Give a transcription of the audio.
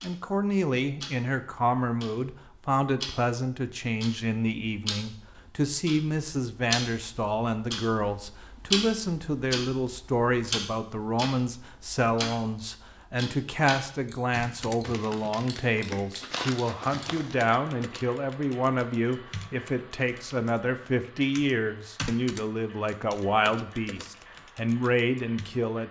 and Cornélie, in her calmer mood, found it pleasant to change in the evening, to see Mrs. van der Staal and the girls, to listen to their little stories about the Roman salons, and to cast a glance over the long tables. He will hunt you down and kill every one of you if it takes another 50 years. Continue to live like a wild beast and raid and kill at